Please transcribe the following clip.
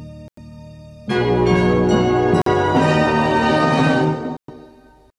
(no speech)